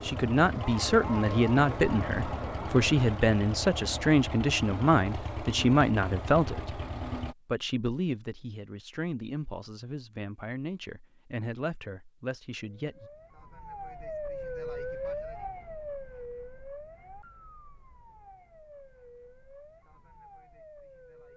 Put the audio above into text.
She could not be certain that he had not bitten her, for she had been in such a strange condition of mind that she might not have felt it. But she believed that he had restrained the impulses of his vampire nature, and had left her lest he should yet...